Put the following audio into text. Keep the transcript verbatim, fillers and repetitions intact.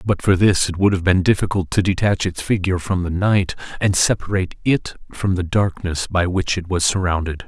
but for this it would have been difficult to detach its figure from the night and separate it from the darkness by which it was surrounded.